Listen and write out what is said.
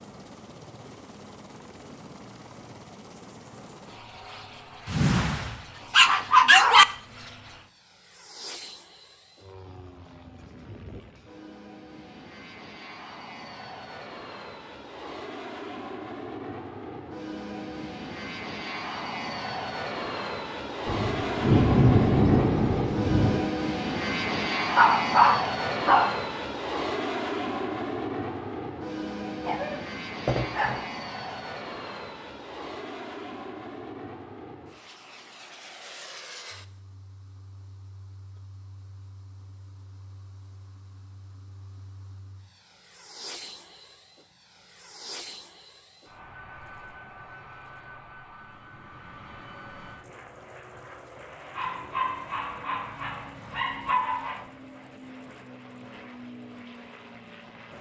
(no speech)